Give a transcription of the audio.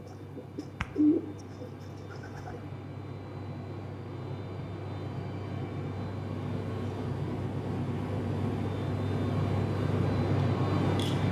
(no speech)